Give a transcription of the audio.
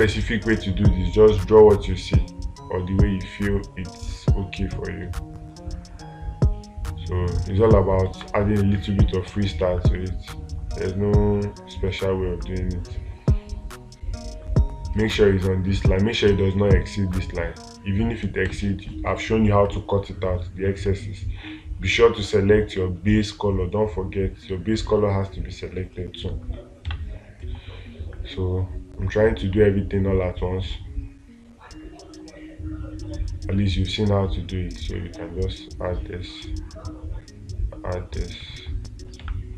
specific way to do this. Just draw what you see or the way you feel it's okay for you. So it's all about adding a little bit of freestyle to it. There's no special way of doing it. Make sure it's on this line. Make sure it does not exceed this line. Even if it exceeds, I've shown you how to cut it out, the excesses. Be sure to select your base color. Don't forget, your base color has to be selected too. So I'm trying to do everything all at once. At least you've seen how to do it, so you can just add this,